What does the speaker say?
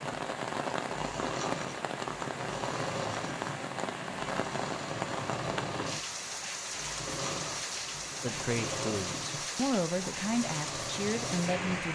The trade foods. Moreover, the kind act cheered and led me to